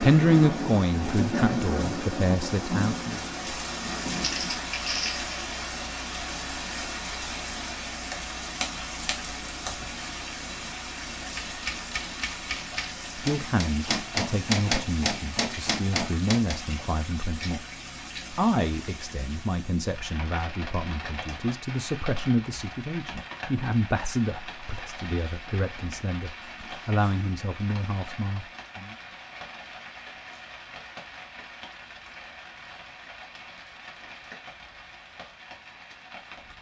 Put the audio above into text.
Tendering a coin through the trapdoor, the bear slipped out. Old Hand had taken the opportunity to steal through no less than 5 more. I extend my conception of our departmental duties to the suppression of the secret agent, the ambassador, protested the other, erect and slender, allowing himself a mere half-smile.